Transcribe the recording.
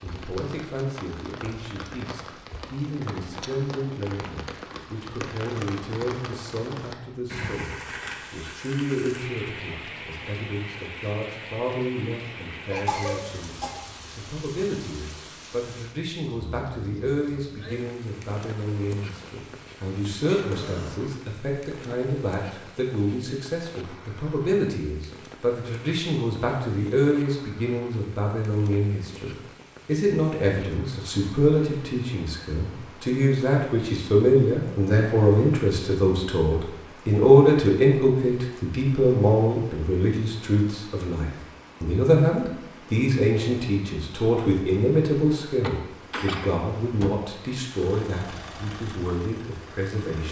The poetic fancy of the ancient East even had a splendid melody, which proclaimed the return of the sun after the storm, was truly interpreted as evidence of God's fatherly love and care for his children. The probability is that the tradition goes back to the earliest beginnings of Babylonian history. How do circumstances affect the kind of act that will be successful? The probability is that the tradition goes back to the earliest beginnings of Babylonian history. Is it not evidence of superlative teaching skill to use that which is familiar and therefore of interest to those taught, in order to inculcate the deeper moral and religious truths of life? On the other hand, these ancient teachers taught with inimitable skill that God would not destroy that which was worthy of preservation.